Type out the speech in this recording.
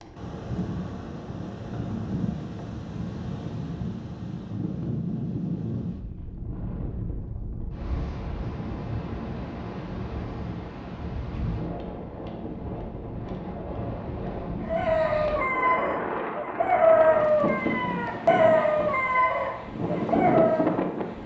(no speech)